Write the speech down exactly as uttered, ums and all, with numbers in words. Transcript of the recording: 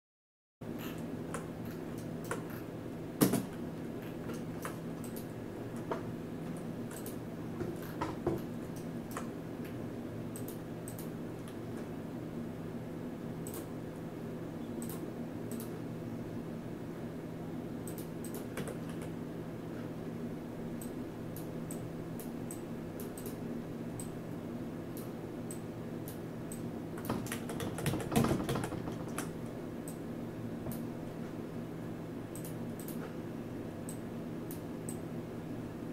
(no speech)